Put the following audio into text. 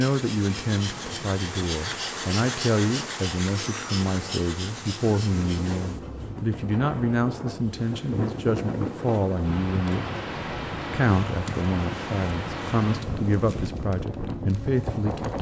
know that you intend to try the door, and I tell you, as a message from my Savior, before whom you kneel, that if you do not renounce this intention, His judgment will fall on you when you Count, after a moment's silence, promised to give up this project, and faithfully kept